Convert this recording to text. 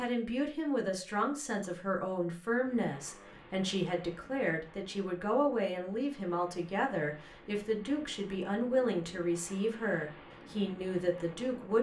had imbued him with a strong sense of her own firmness, and she had declared that she would go away and leave him altogether if the Duke should be unwilling to receive her. He knew that the Duke would